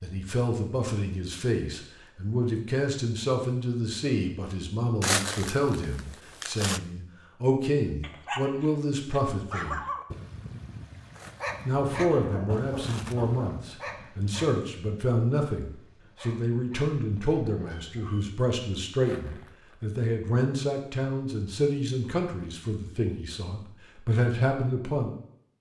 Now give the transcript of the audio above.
Then he fell to buffeting his face, and would have cast himself into the sea, but his Mamelukes withheld him, saying, O king, what will this profit thee? Now 4 of them were absent 4 months, and searched, but found nothing. So they returned and told their master, whose breast was straitened, that they had ransacked towns and cities and countries for the thing he sought, but had happened upon